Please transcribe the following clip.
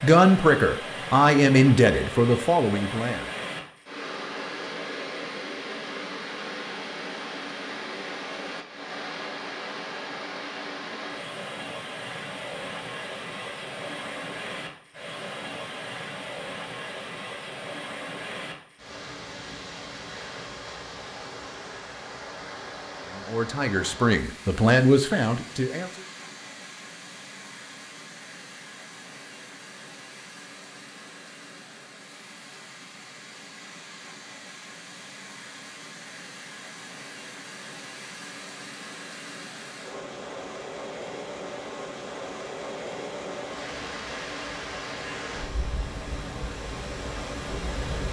Gun pricker. I am indebted for the following plan. Or Tiger Spring. The plan was found to answer.